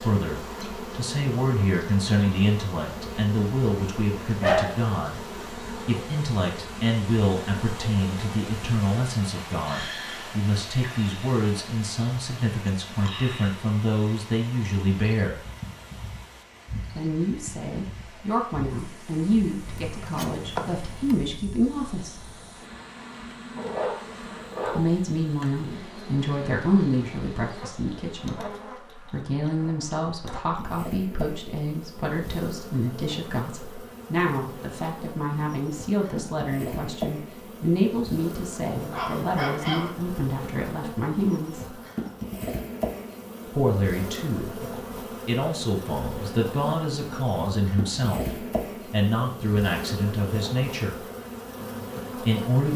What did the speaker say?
Further, to say a word here concerning the intellect and the will which we attribute to God. If intellect and will appertain to the eternal essence of God, we must take these words in some significance quite different from those they usually bear. And you say, York went out, and you, to get to college, left Hamish keeping office. The maids, meanwhile, enjoyed their own leisurely breakfast in the kitchen, regaling themselves with hot coffee, poached eggs, buttered toast, and a dish of gossip. Now, the fact of my having sealed this letter in question enables me to say the letter was not opened after it left my hands. Poor Larry, too. It also follows that God is a cause in himself, and not through an accident of his nature. In order